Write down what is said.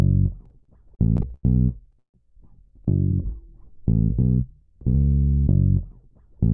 (no speech)